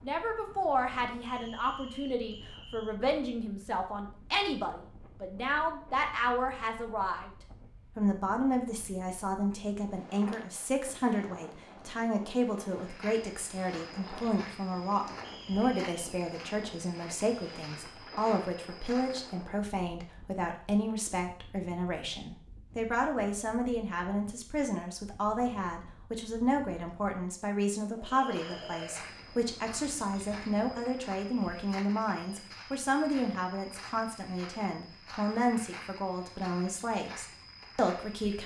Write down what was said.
Never before had he had an opportunity for revenging himself on anybody, but now that hour has arrived. From the bottom of the sea, I saw them take up an anchor of 600 weight, tying a cable to it with great dexterity and pulling it from a rock. Nor did they spare the churches and most sacred things, all of which were pillaged and profaned without any respect or veneration. They brought away some of the inhabitants as prisoners with all they had, which was of no great importance by reason of the poverty of the place, which exerciseth no other trade than working in the mines, where some of the inhabitants constantly attend, while none seek for gold but only slaves. Ilk were kept